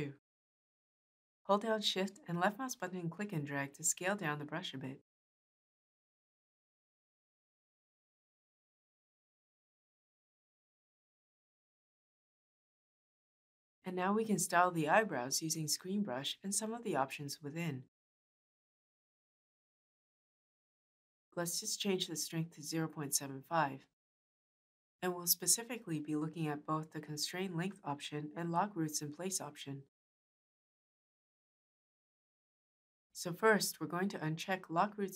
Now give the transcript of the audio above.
2. Hold down Shift and left mouse button and click and drag to scale down the brush a bit. And now we can style the eyebrows using Screen Brush and some of the options within. Let's just change the strength to 0.75. And we'll specifically be looking at both the Constrain Length option and Lock Roots in Place option. So first, we're going to uncheck Lock Roots